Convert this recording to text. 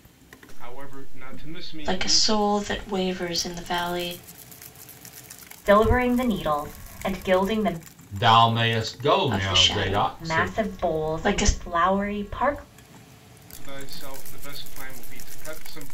However, not to miss me. Like a soul that wavers in the valley. Silvering the needles and gilding the... Thou mayest go now, Zadok. Massive bowls like a flowery park. To thyself, the best plan will be to cut some